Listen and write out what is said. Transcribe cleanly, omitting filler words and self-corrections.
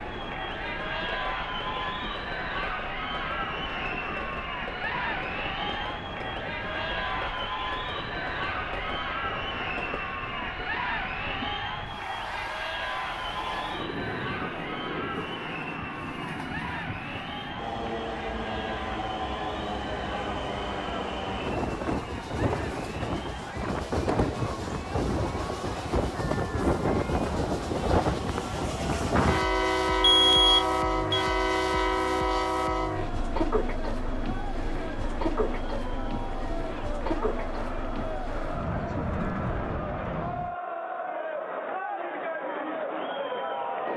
(no speech)